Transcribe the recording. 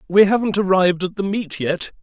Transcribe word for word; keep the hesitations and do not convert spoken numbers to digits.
We haven't arrived at the meet yet.